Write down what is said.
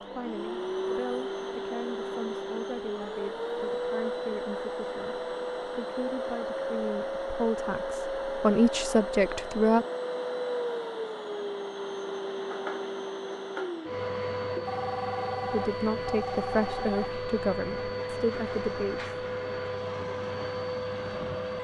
Finally, the bill declaring the sums already levied for the current year insufficient concluded by decreeing a poll tax on each subject throughout. Who did not take the fresh oath to govern, stood at the debates